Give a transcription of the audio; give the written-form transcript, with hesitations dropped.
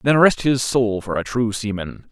Then rest his soul for a true seaman.